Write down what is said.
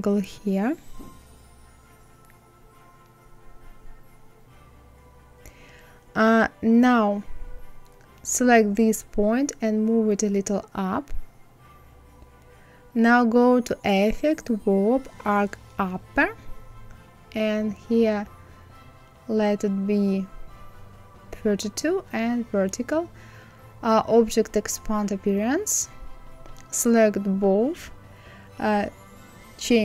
here. Now select this point and move it a little up. Now go to Effect, Warp, Arc Upper, and here let it be 32 and vertical. Object Expand Appearance, select both, change